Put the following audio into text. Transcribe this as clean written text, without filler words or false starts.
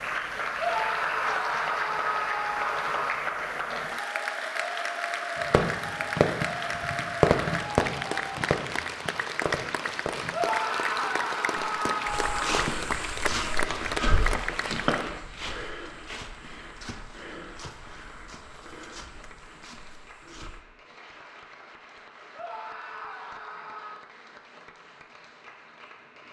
(no speech)